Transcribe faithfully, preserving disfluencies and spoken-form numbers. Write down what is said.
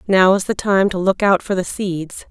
Now is the time to look out for the seeds.